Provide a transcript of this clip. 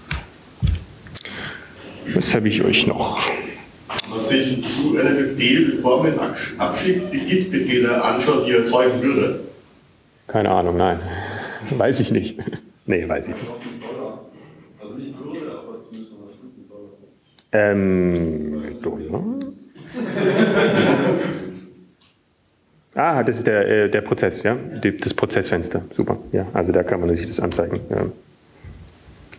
Was habe ich euch noch? Was sich zu einem Befehl, bevor man abschickt, die Git-Befehle anschaut, die er erzeugen würde? Keine Ahnung, nein. Weiß ich nicht. Nee, weiß ich nicht. Also nicht würde, aber zumindest noch $. Das ist der Prozess, ja? Das Prozessfenster. Super. Ja, also da kann man sich das anzeigen. Ja.